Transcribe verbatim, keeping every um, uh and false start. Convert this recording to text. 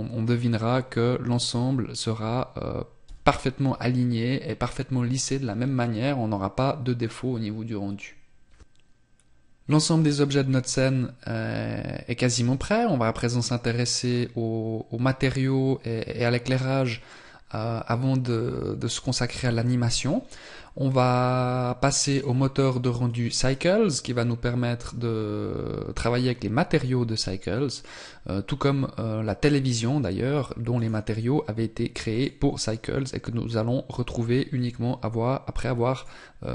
on devinera que l'ensemble sera euh, parfaitement aligné et parfaitement lissé de la même manière, on n'aura pas de défaut au niveau du rendu. L'ensemble des objets de notre scène euh, est quasiment prêt. On va à présent s'intéresser aux, aux matériaux et, et à l'éclairage euh, avant de, de se consacrer à l'animation. On va passer au moteur de rendu Cycles qui va nous permettre de travailler avec les matériaux de Cycles, euh, tout comme euh, la télévision d'ailleurs, dont les matériaux avaient été créés pour Cycles et que nous allons retrouver uniquement avoir, après avoir euh,